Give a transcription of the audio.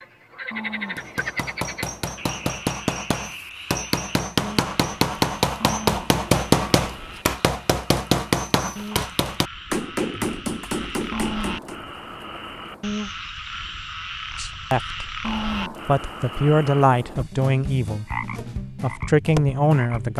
Theft, but the pure delight of doing evil, of tricking the owner of the